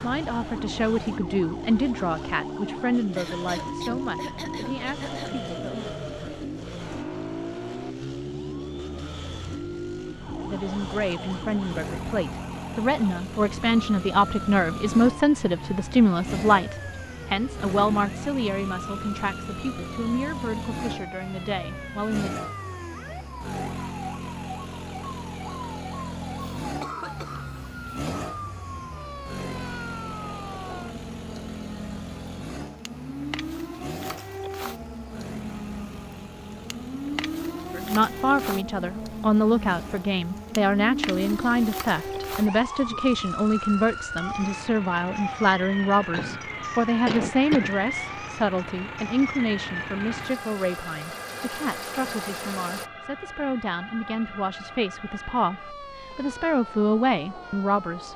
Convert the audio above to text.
Mind offered to show what he could do, and did draw a cat, which Frendenberger liked so much that he asked his pupil that is engraved in Frendenberger's plate. The retina, or expansion of the optic nerve, is most sensitive to the stimulus of light. Hence, a well-marked ciliary muscle contracts the pupil to a mere vertical fissure during the day, while in the not far from each other, on the lookout for game. They are naturally inclined to theft, and the best education only converts them into servile and flattering robbers, for they have the same address, subtlety, and inclination for mischief or rapine. The cat, struck with this remark, set the sparrow down and began to wash his face with his paw, but the sparrow flew away, and robbers